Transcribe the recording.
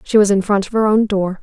She was in front of her own door.